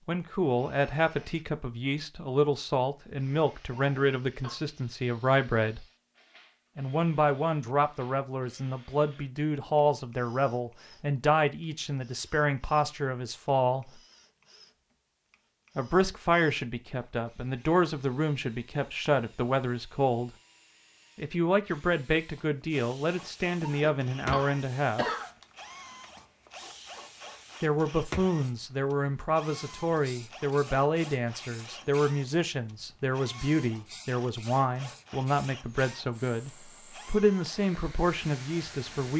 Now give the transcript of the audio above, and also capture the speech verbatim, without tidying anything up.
When cool, add half a teacup of yeast, a little salt, and milk to render it of the consistency of rye bread. And one by one dropped the revelers in the blood-bedewed halls of their revel, and died each in the despairing posture of his fall. A brisk fire should be kept up, and the doors of the room should be kept shut if the weather is cold. If you like your bread baked a good deal, let it stand in the oven an hour and a half. There were buffoons, there were improvisatori, there were ballet dancers, there were musicians, there was beauty, there was wine. Will not make the bread so good. Put in the same proportion of yeast as for wheat.